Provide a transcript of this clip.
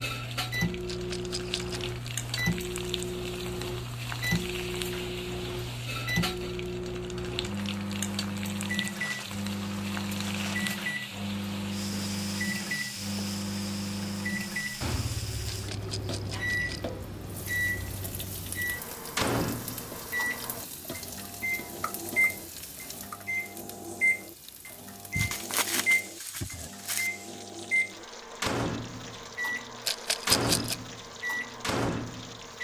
(no speech)